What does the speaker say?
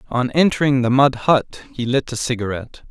On entering the mud hut, he lit a cigarette.